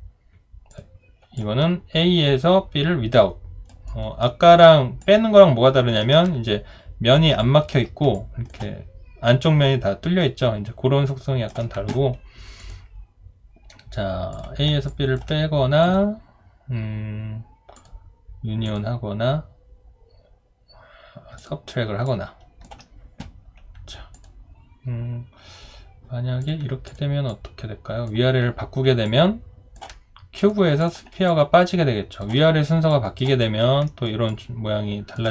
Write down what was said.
이거는 A에서 B를 without. 아까랑 빼는 거랑 뭐가 다르냐면 이제 면이 안 막혀 있고 이렇게 안쪽 면이 다 뚫려 있죠. 이제 그런 속성이 약간 다르고. 자, A에서 B를 빼거나 유니온 하거나 서브트랙을 하거나. 자, 만약에 이렇게 되면 어떻게 될까요? 위아래를 바꾸게 되면 큐브에서 스피어가 빠지게 되겠죠. 위아래 순서가 바뀌게 되면 또 이런 모양이 달라지죠.